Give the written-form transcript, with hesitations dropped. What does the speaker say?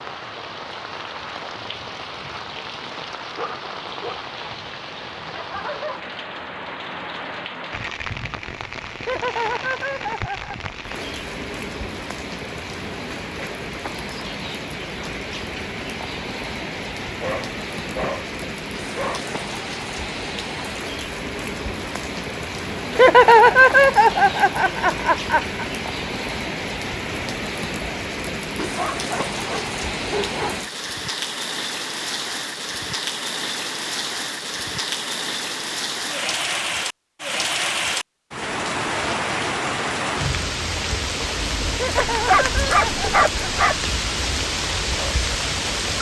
(no speech)